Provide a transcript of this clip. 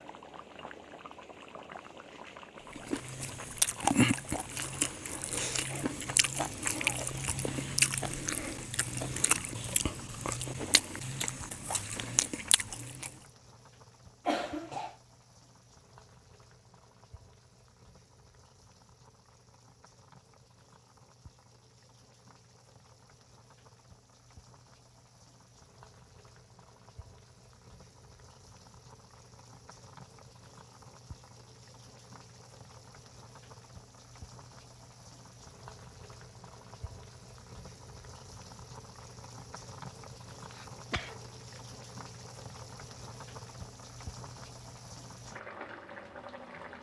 (no speech)